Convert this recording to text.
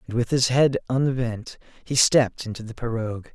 and with his head unbent, he stepped into the pirogue.